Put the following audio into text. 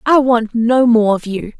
I want no more of you.